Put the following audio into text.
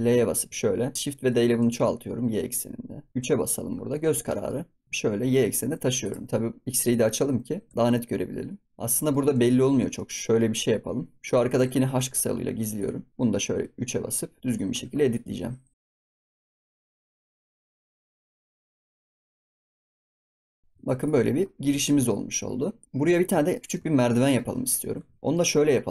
L'ye basıp şöyle Shift ve D ile bunu çoğaltıyorum y ekseninde. 3'e basalım burada. Göz kararı. Şöyle y ekseninde taşıyorum. Tabii X-ray'i de açalım ki daha net görebilelim. Aslında burada belli olmuyor çok. Şöyle bir şey yapalım. Şu arkadakini H kısalığıyla gizliyorum. Bunu da şöyle 3'e basıp düzgün bir şekilde editleyeceğim. Bakın böyle bir girişimiz olmuş oldu. Buraya bir tane de küçük bir merdiven yapalım istiyorum. Onu da şöyle yapalım.